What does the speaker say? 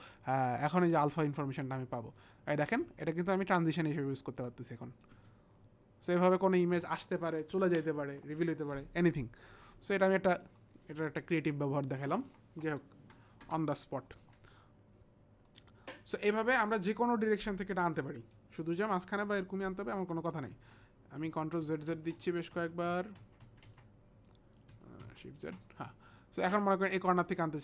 এখন এই যে আলফা ইনফরমেশনটা আমি পাবো। এই দেখেন এটা কিন্তু আমি ট্রানজিশন হিসেবে ইউজ করতে পারতেছি এখন। সো এভাবে কোনো ইমেজ আসতে পারে, চলে যেতে পারে, রিভিল হতে পারে, এনিথিং। সো এটা আমি এটার একটা ক্রিয়েটিভ ব্যবহার দেখালাম, যাই হোক অন দ্য স্পট। সো এইভাবে আমরা যে কোনো ডিরেকশন থেকে এটা আনতে পারি, শুধু যে মাঝখানে বা এরকমই আনতে হবে এমন কোনো কথা নেই। আমি কন্ট্রোল জেড দিচ্ছি বেশ কয়েকবার, শিফট জেড, হ্যাঁ। সো এখন মনে করেন এই কর্নার থেকে আনতে